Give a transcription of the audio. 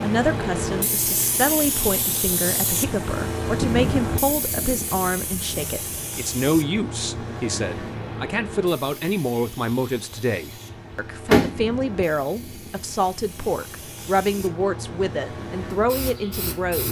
Another custom is to steadily point the finger at the hiccuper, or to make him hold up his arm and shake it. It's no use, he said. I can't fiddle about any more with my motives today. From the family barrel of salted pork, rubbing the warts with it and throwing it into the road